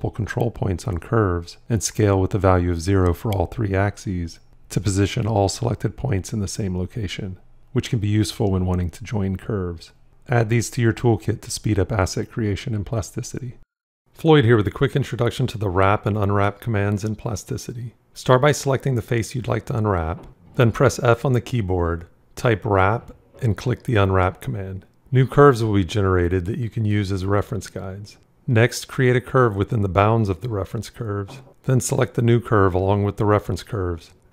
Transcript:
control points on curves and scale with the value of 0 for all 3 axes to position all selected points in the same location, which can be useful when wanting to join curves. Add these to your toolkit to speed up asset creation and plasticity. Floyd here with a quick introduction to the wrap and unwrap commands in plasticity. Start by selecting the face you'd like to unwrap, then press F on the keyboard, type wrap, and click the unwrap command. New curves will be generated that you can use as reference guides. Next, create a curve within the bounds of the reference curves, then select the new curve along with the reference curves,